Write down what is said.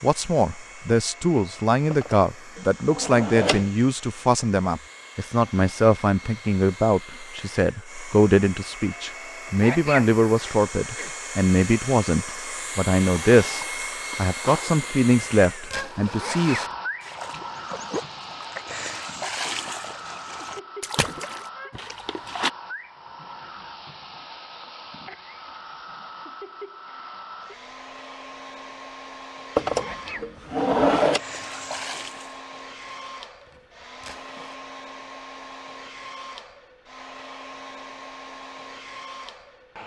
What's more, there's tools lying in the car that looks like they had been used to fasten them up. "It's not myself I'm thinking about," she said, goaded into speech. "Maybe my liver was torpid, and maybe it wasn't. But I know this. I have got some feelings left, and to see you..."